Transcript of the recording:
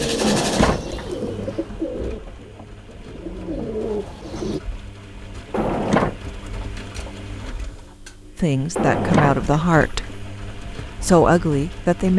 Things that come out of the heart, so ugly that they